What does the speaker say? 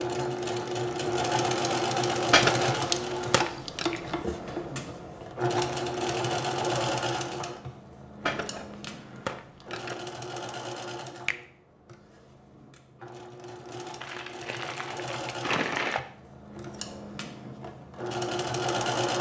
(no speech)